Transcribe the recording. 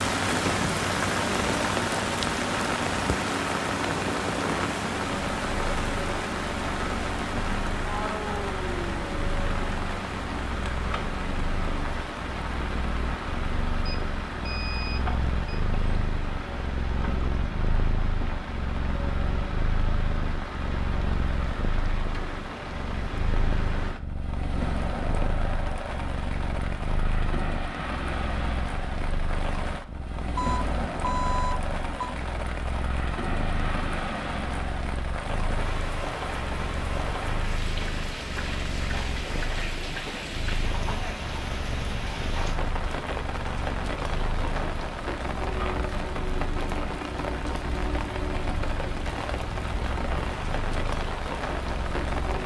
(no speech)